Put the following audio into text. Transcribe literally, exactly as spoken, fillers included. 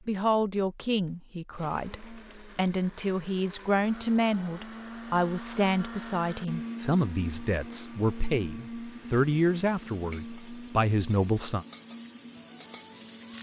"Behold your king," he cried, "and until he is grown to manhood, I will stand beside him." Some of these debts were paid thirty years afterward by his noble son.